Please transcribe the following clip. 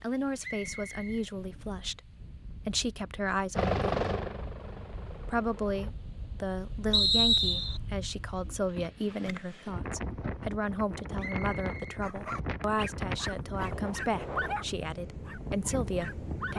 Eleanor's face was unusually flushed, and she kept her eyes on the book. Probably the little Yankee, as she called Sylvia even in her thoughts, had run home to tell her mother of the trouble. "Eyes tight shut till I comes back," she added, and Sylvia,